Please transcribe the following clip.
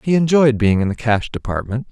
He enjoyed being in the cash department,